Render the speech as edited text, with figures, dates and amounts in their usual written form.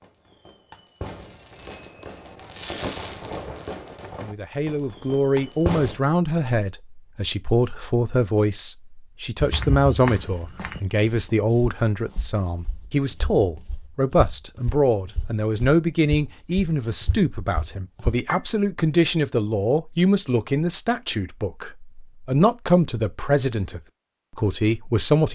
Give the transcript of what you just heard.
And with a halo of glory almost round her head, as she poured forth her voice, she touched the mausometor and gave us the old 100th psalm. He was tall, robust and broad, and there was no beginning even of a stoop about him. For the absolute condition of the law you must look in the statute book, and not come to the president of. Corti was somewhat